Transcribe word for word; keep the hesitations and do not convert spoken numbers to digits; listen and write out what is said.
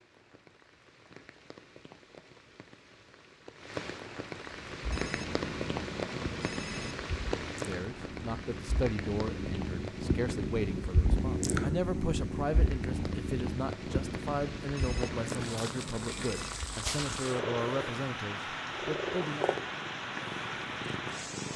Knocked at the study door and entered, scarcely waiting for the response. I never push a private interest if it is not justified and ennobled by some larger public good. A senator or a representative would, would